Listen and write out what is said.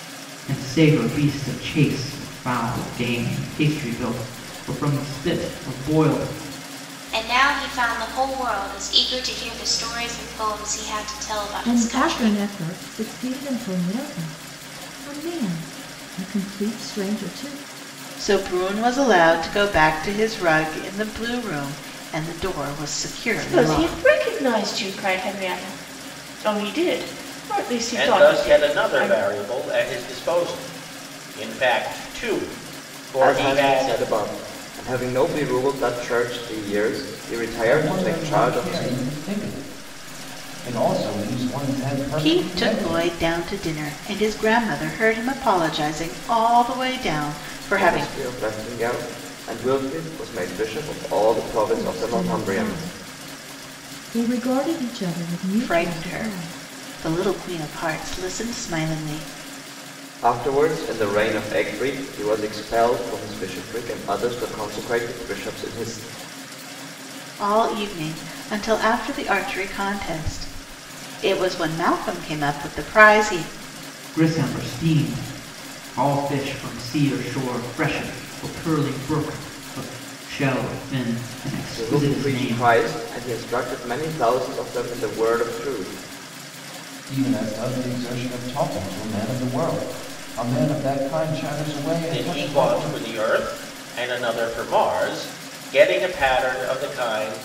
and savor beasts of chase, and fowl, game, and pastry built, or from the spit of boiled. And now he found the whole world as eager to hear the stories and poems he had to tell about his country. And after an effort, succeeded in pulling it open. A man, a complete stranger too. So Bruin was allowed to go back to his rug in the blue room, and the door was securely locked. Suppose he had recognized you, cried Henrietta. Oh, he did. Or at least he thought he did. And thus had another variable at his disposal. In fact, two. For he had said above. And having nobly ruled that church 3 years, he retired to take charge of his kingdom. Keith took Lloyd down to dinner, and his grandmother heard him apologizing all the way down for having left him out, and Wilfrid was made bishop of all the province of the Northumbrians. They regarded each other with mutual frightened her. The little Queen of Hearts listened smilingly. Afterwards, in the reign of Egfrid, he was expelled from his bishopric, and others were consecrated bishops in his stead. All evening, until after the archery contest. It was when Malcolm came up with the prize he... Grissom or steamed. All fish from sea or shore, freshet or pearly brook, of shell or fin, and exquisite as name. Christ, and he instructed many thousands of them in the word of truth. Even as does the exertion of talking to a man of the world. A man of that kind chatters away and touches one for the earth, and another for Mars, getting a pattern of the kind